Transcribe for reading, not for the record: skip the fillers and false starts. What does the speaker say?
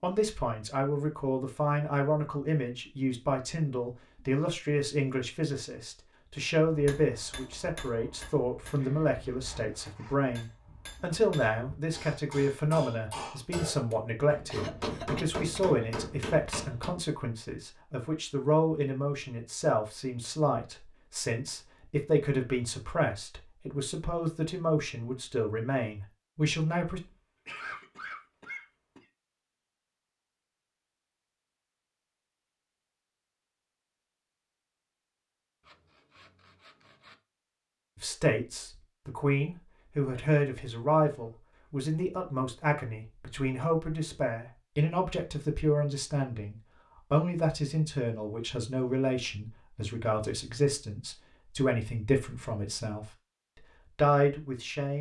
On this point, I will recall the fine ironical image used by Tyndall, the illustrious English physicist, to show the abyss which separates thought from the molecular states of the brain. Until now, this category of phenomena has been somewhat neglected because we saw in it effects and consequences of which the role in emotion itself seemed slight, since, if they could have been suppressed, it was supposed that emotion would still remain. We shall now states. The Queen, who had heard of his arrival, was in the utmost agony between hope and despair. In an object of the pure understanding, only that is internal which has no relation, as regards its existence, to anything different from itself. Died with shame